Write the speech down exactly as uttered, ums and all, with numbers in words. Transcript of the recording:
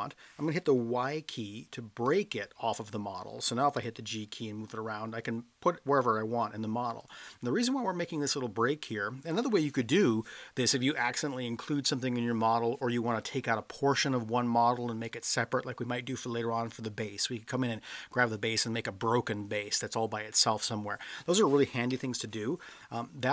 I'm going to hit the Y key to break it off of the model. So now if I hit the G key and move it around, I can put it wherever I want in the model. And the reason why we're making this little break here, another way you could do this if you accidentally include something in your model, or you want to take out a portion of one model and make it separate, like we might do for later on for the base. We can come in and grab the base and make a broken base that's all by itself somewhere. Those are really handy things to do. Um, that